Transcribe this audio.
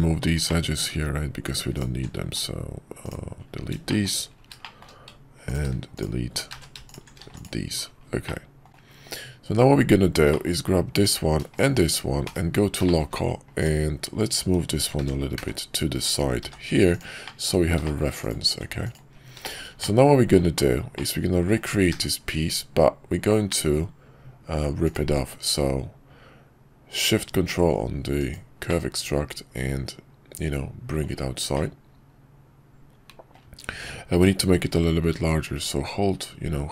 Move these edges here, right, because we don't need them. So delete these and delete these. Okay. So now what we're gonna do is grab this one and go to local, and let's move this one a little bit to the side here so we have a reference. Okay. So now what we're gonna do is we're gonna recreate this piece, but we're going to rip it off. So Shift Control on the curve extract and, you know, bring it outside. And we need to make it a little bit larger. So hold